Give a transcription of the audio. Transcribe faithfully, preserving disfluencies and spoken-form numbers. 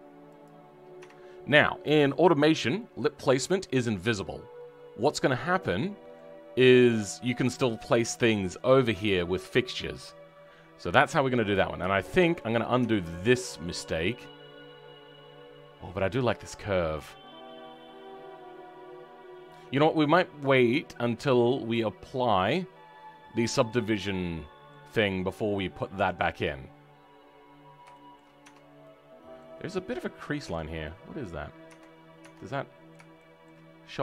Now, in automation, lip placement is invisible. What's going to happen is you can still place things over here with fixtures. So that's how we're going to do that one. And I think I'm going to undo this mistake. Oh, but I do like this curve. You know what? We might wait until we apply the subdivision thing before we put that back in. There's a bit of a crease line here. What is that? Does that